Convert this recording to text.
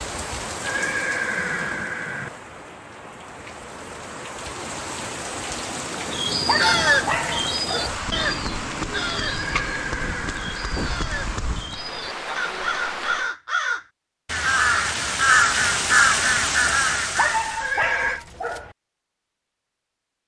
(no speech)